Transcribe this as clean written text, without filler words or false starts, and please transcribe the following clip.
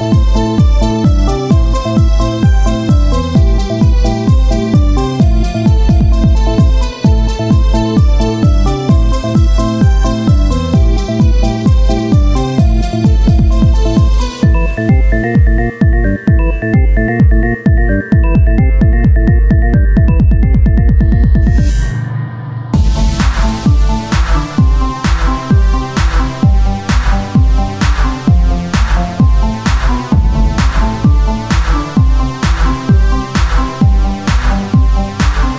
(no speech)